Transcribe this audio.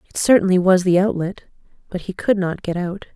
It certainly was the outlet, but he could not get out.